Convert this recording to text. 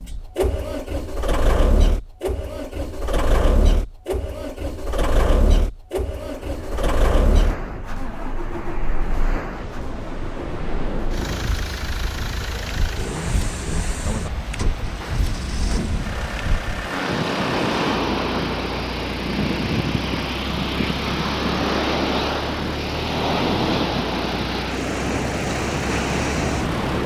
(no speech)